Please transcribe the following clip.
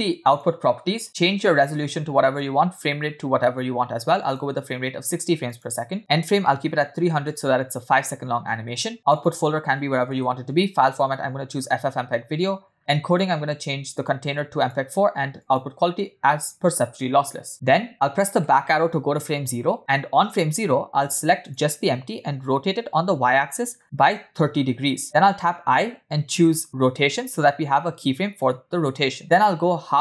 the output properties, change your resolution to whatever you want, frame rate to whatever you want as well. I'll go with a frame rate of 60 frames per second. End frame, I'll keep it at 300 so that it's a 5-second long animation. Output folder can be wherever you want it to be. File format, I'm going to choose FFmpeg video. Encoding, I'm going to change the container to MPEG-4 and output quality as perceptually lossless. Then I'll press the back arrow to go to frame 0, and on frame 0, I'll select just the empty and rotate it on the y-axis by 30 degrees. Then I'll tap I and choose rotation so that we have a keyframe for the rotation. Then I'll go half